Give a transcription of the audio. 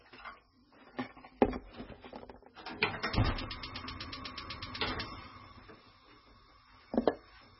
(no speech)